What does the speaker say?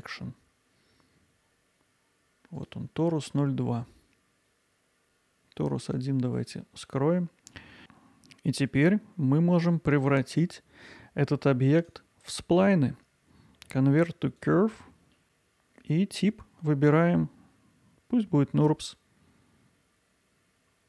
Вот он, торус 0,2. Торус 1 давайте скроем. И теперь мы можем превратить этот объект в сплайны. Convert to curve. И тип выбираем, пусть будет NURBS.